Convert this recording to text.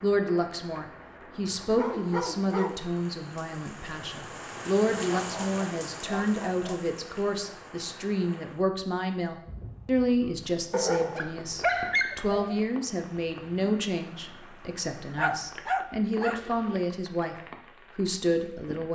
Lord Luxmore. He spoke in the smothered tones of violent passion. Lord Luxmore has turned out of its course the stream that works my mill. Italy is just the same, Phineas. 12 years have made no change, except in us." And he looked fondly at his wife, who stood a little way